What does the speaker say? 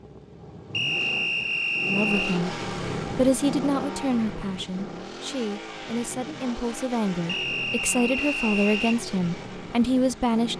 in love with him. But as he did not return her passion, she, in a sudden impulse of anger, excited her father against him, and he was banished